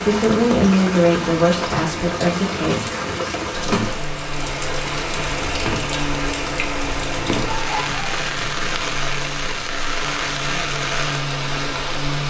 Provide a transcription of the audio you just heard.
to simply ameliorate the worst aspect of the case.